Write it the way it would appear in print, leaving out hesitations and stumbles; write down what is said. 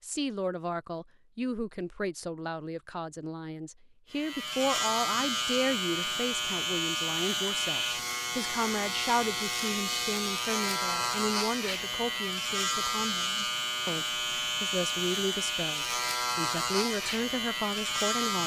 See, Lord of Arkle, you who can prate so loudly of cods and lions, here before all I dare you to face Count William's lions yourself. His comrades shouted to see him standing firmly there, and in wonder the Colchians gazed upon him. Hope was thus rudely dispelled, and Jacqueline returned to her father's court and hall.